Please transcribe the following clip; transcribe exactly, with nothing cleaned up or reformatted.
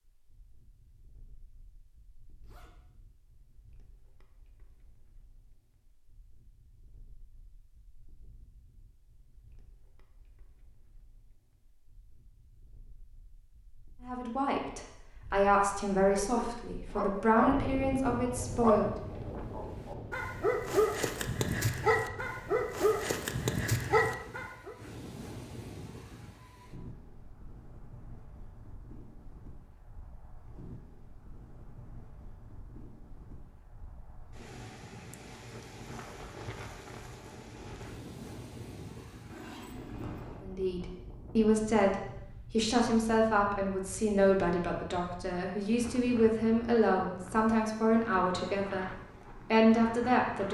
Have it wiped? I asked him very softly, for the brown appearance of it spoiled. Indeed, he was dead. He shut himself up and would see nobody but the doctor, who used to be with him alone, sometimes for an hour together. And after that, the